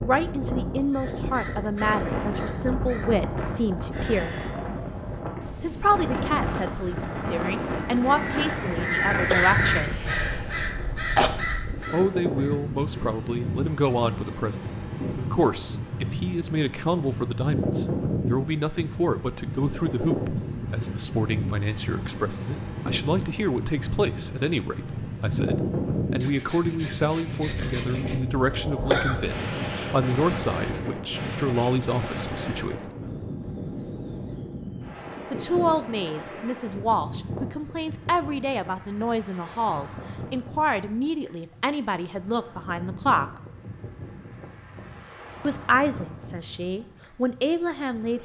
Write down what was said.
right into the inmost heart of a matter does her simple wit seem to pierce. "'Tis probably the cat," said Police Theory, and walked hastily in the other direction. "Oh, they will, most probably, let him go on for the present. But of course, if he is made accountable for the diamonds, there will be nothing for it but to go through the hoop, as the sporting financier expresses it. I should like to hear what takes place, at any rate," I said, and we accordingly sallied forth together in the direction of Lincoln's Inn, on the north side of which Mr. Lawley's office was situated. The two old maids, Mrs. Walsh, who complained every day about the noise in the halls, inquired immediately if anybody had looked behind the clock. "It was Isaac," says she. "When Abraham laid